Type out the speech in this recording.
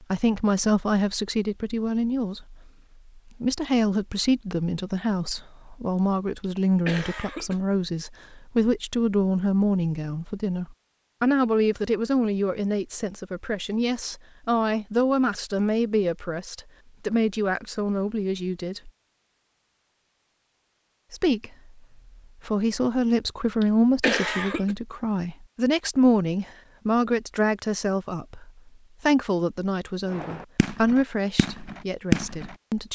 I think myself I have succeeded pretty well in yours." Mr. Hale had preceded them into the house, while Margaret was lingering to pluck some roses with which to adorn her morning gown for dinner. "I now believe that it was only your innate sense of oppression, yes, I, though a master, may be oppressed, that made you act so nobly as you did." "Speak," for he saw her lips quivering almost as if she were going to cry. The next morning Margaret dragged herself up, thankful that the night was over, unrefreshed yet rested, to